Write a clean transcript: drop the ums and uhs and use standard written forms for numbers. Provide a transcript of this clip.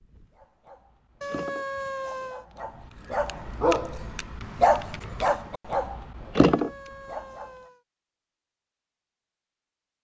(no speech)